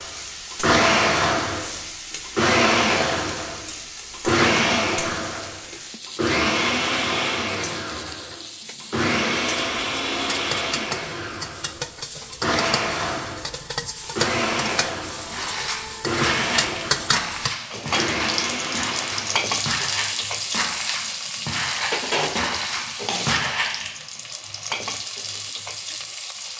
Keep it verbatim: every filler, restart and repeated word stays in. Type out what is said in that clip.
(no speech)